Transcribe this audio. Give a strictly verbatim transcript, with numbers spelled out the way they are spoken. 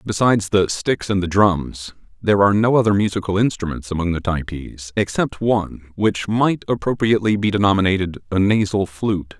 Besides the sticks and the drums, there are no other musical instruments among the Taipis, except one, which might appropriately be denominated a nasal flute.